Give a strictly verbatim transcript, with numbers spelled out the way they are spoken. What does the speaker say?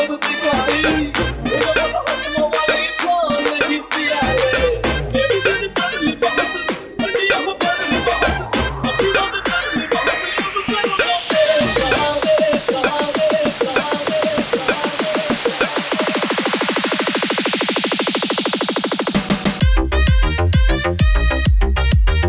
(no speech)